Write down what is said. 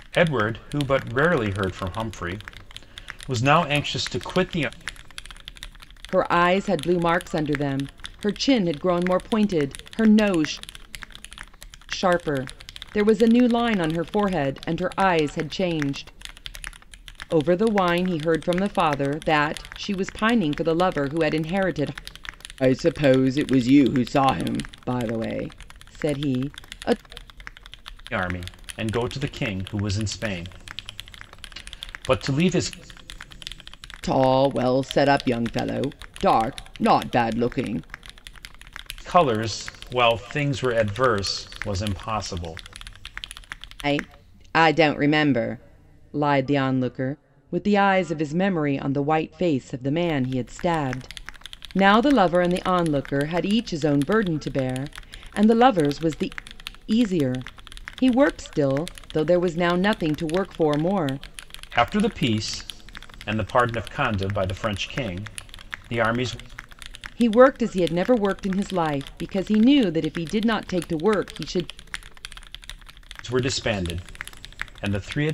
Edward, who but rarely heard from Humphrey, was now anxious to quit the... Her eyes had blue marks under them. Her chin had grown more pointed, her nose sharper. There was a new line on her forehead, and her eyes had changed. Over the wine he heard from the father that she was pining for the lover who had inherited. "I suppose it was you who saw him, by the way," said he. The army, and go to the king who was in Spain. But to leave his... Tall, well set up young fellow, dark, not bad looking. Colors, while things were adverse, was impossible. I don't remember, lied the onlooker, with the eyes of his memory on the white face of the man he had stabbed. Now the lover and the onlooker had each his own burden to bear, and the lover's was the easier. He worked still, though there was now nothing to work for more. After the peace and the pardon of Conde by the French king, the armies... He worked as he had never worked in his life, because he knew that if he did not take to work, he should... were disbanded, and the three